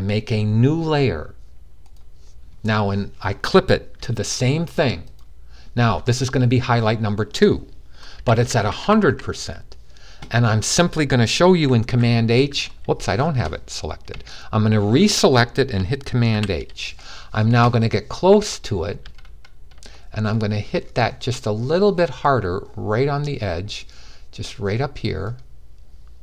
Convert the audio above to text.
make a new layer. Now when I clip it to the same thing, now this is going to be highlight number 2, but it's at 100%. And I'm simply going to show you in Command H, whoops, I don't have it selected. I'm going to reselect it and hit Command H. I'm now going to get close to it, and I'm going to hit that just a little bit harder right on the edge, just right up here.